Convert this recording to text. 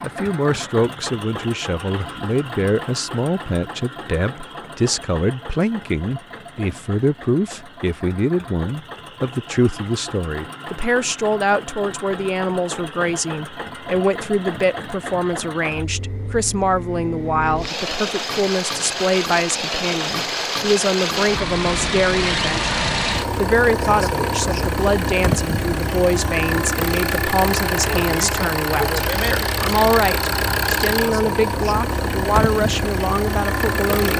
A few more strokes of Winter's shovel laid bare a small patch of damp, discolored planking, a further proof, if we needed one, of the truth of the story. The pair strolled out towards where the animals were grazing and went through the bit of performance arranged, Chris marveling the while at the perfect coolness displayed by his companion, who was on the brink of a most daring adventure, the very thought of which set the blood dancing through the boy's veins and made the palms of his hands turn wet. I'm all right. Standing on a big block with the water rushing along about a foot below me.